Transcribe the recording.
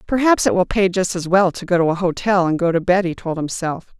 Perhaps it will pay just as well to go to a hotel and go to bed, he told himself.